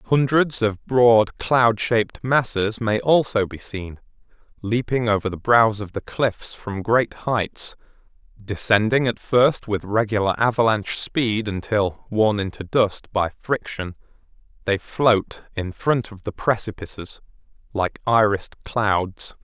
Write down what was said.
Hundreds of broad, cloud-shaped masses may also be seen, leaping over the brows of the cliffs from great heights, descending at first with regular avalanche speed until, worn into dust by friction, they float in front of the precipices, like irised clouds.